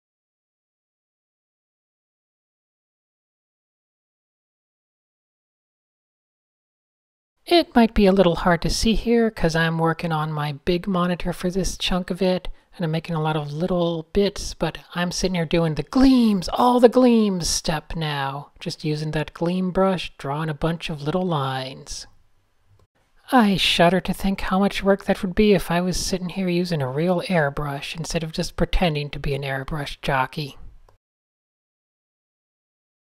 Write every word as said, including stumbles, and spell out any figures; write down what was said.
It might be a little hard to see here because I'm working on my big monitor for this chunk of it, and I'm making a lot of little bits, but I'm sitting here doing the gleams, all the gleams step now. Just using that gleam brush, drawing a bunch of little lines. I shudder to think how much work that would be if I was sitting here using a real airbrush instead of just pretending to be an airbrush jockey.